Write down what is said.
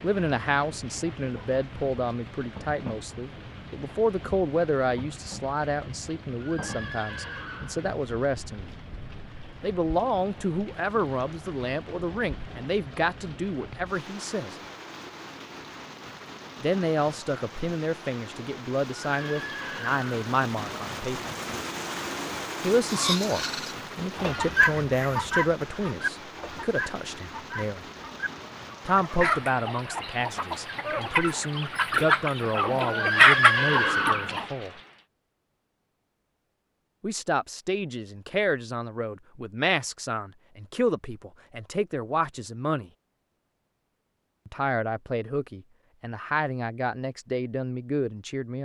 Living in a house and sleeping in a bed pulled on me pretty tight mostly, but before the cold weather I used to slide out and sleep in the woods sometimes, and so that was a rest to me. They belong to whoever rubs the lamp or the ring, and they've got to do whatever he says. Then they all stuck a pin in their fingers to get blood to sign with, and I made my mark on the paper. He listened some more, and he came tiptoeing down and stood right between us. I could have touched him, nearly. Tom poked about amongst the passages, and pretty soon ducked under a wall where he didn't notice that there was a hole. We stopped stages and carriages on the road with masks on, and kill the people, and take their watches and money. Tired, I played hooky, and the hiding I got next day done me good and cheered me up.